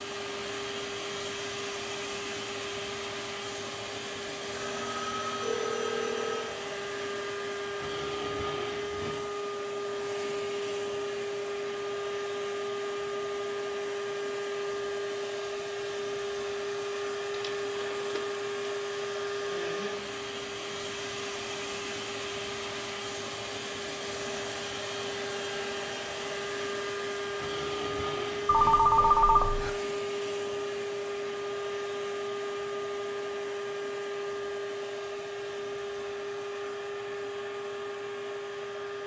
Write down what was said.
(no speech)